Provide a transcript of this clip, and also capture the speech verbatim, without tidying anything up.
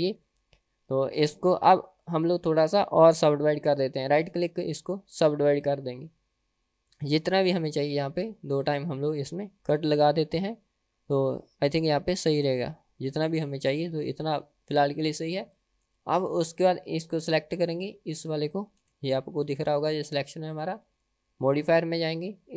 तो इसको अब हम लोग थोड़ा सा और सब डिवाइड कर देते हैं, राइट क्लिक इसको सब डिवाइड कर देंगे, जितना भी हमें चाहिए यहाँ पे दो टाइम हम लोग इसमें कट लगा देते हैं। तो आई थिंक यहाँ पे सही रहेगा, जितना भी हमें चाहिए तो इतना फ़िलहाल के लिए सही है। अब उसके बाद इसको सिलेक्ट करेंगे, इस वाले को, ये आपको दिख रहा होगा, ये सिलेक्शन है हमारा। मॉडिफायर में जाएंगे,